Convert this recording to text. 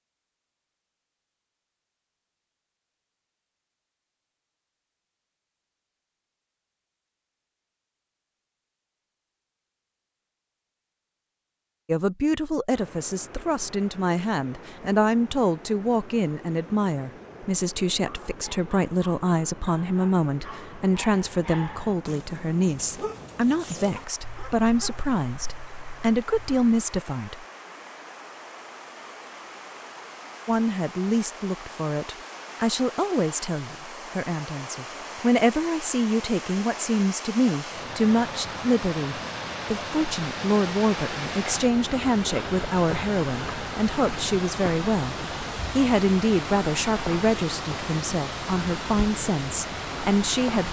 of a beautiful edifice is thrust into my hand, and I'm told to walk in and admire." Mrs. Touchett fixed her bright little eyes upon him a moment, and transferred them coldly to her niece. "I'm not vexed, but I'm surprised, and a good deal mystified. One had least looked for it." "I shall always tell you," her aunt answered, "whenever I see you taking what seems to me too much liberty." The fortunate Lord Warburton exchanged a handshake with our heroine, and hoped she was very well. He had indeed rather sharply registered himself on her fine sense, and she had